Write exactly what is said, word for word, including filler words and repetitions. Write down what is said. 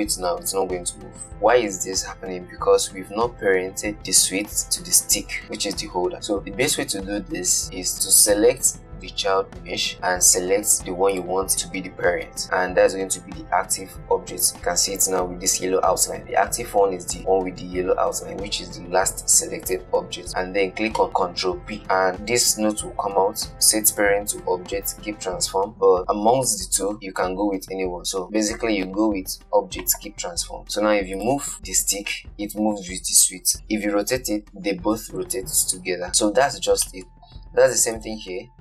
It's now it's not going to move. Why is this happening? Because we've not parented the switch to the stick, which is the holder. So the best way to do this is to select the child image and select the one you want to be the parent, and that's going to be the active object. You can see it now with this yellow outline. The active one is the one with the yellow outline, which is the last selected object, and then click on Control P and this note will come out. Set parent to object, keep transform, but amongst the two you can go with anyone. So basically you go with object, keep transform. So now if you move the stick, it moves with the switch. If you rotate it, they both rotate together. So that's just it. That's the same thing here.